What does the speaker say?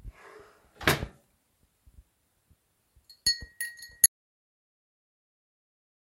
(no speech)